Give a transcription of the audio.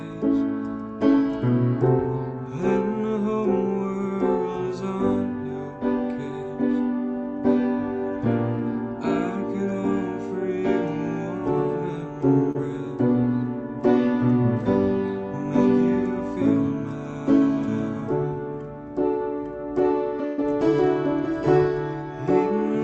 (no speech)